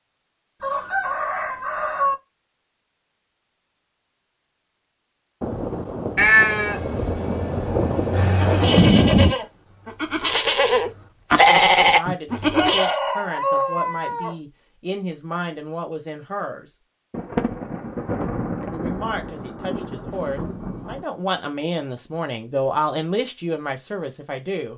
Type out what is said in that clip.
Guided to the full current of what might be in his mind and what was in hers. He remarked as he touched his horse, "I don't want a man this morning, though I'll enlist you in my service if I do.